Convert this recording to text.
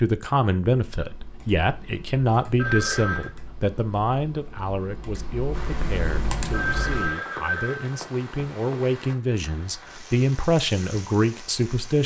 to the common benefit. Yet it cannot be dissembled that the mind of Alaric was ill prepared to receive, either in sleeping or waking visions, the impression of Greek superstition.